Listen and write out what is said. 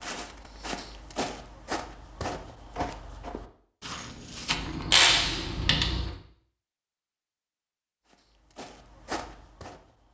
(no speech)